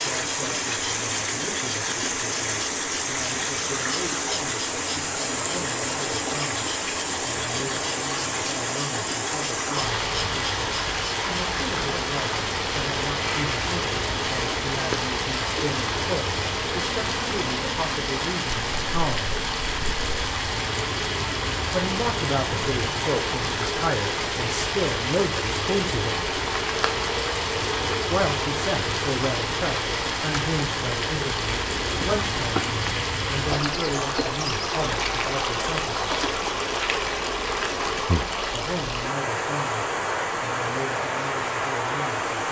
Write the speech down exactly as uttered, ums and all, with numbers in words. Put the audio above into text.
Oh. But he walked about the village folk when he was tired, and still nobody came to him. Well, he sat, or rather crept, unhinged by the interview, lunchtime came, and then the early afternoon almost without their sacrifice. The home he might have gone, and I know that he wanted to hear more of his